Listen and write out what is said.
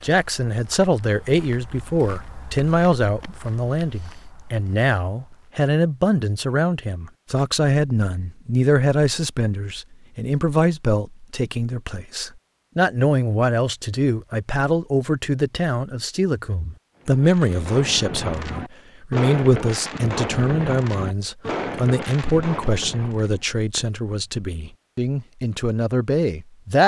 Jackson had settled there 8 years before, 10 miles out from the landing, and now had an abundance around him. Socks I had none, neither had I suspenders, an improvised belt taking their place. Not knowing what else to do, I paddled over to the town of Steilacoom. The memory of those ships, however, remained with us and determined our minds on the important question where the trade center was to be. Into another bay. That